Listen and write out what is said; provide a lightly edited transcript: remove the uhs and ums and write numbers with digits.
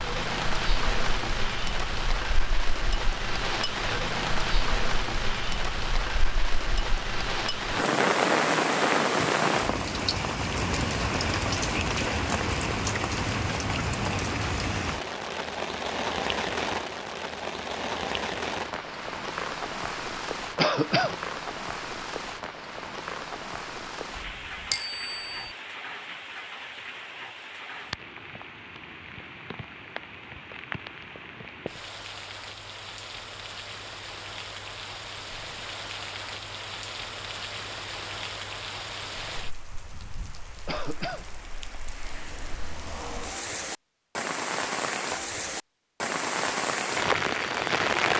(no speech)